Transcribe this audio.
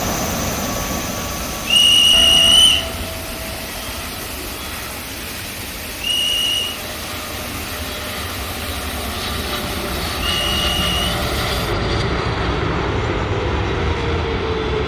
(no speech)